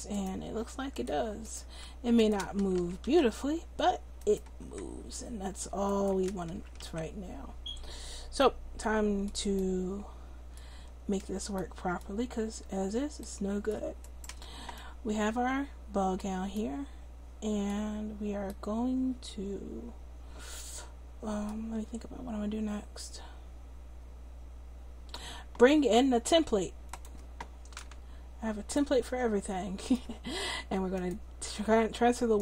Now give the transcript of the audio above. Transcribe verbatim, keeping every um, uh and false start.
And it looks like it does. It may not move beautifully, but it moves, and that's all we want right now. So time to make this work properly, because as is, it's no good. We have our ball gown here, and we are going to um, let me think about what I'm gonna do next. Bring in the template. I have a template for everything. And we're going to tra transfer the